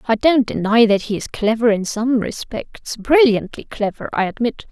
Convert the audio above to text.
I don't deny that he is clever in some respects, brilliantly clever, I admit.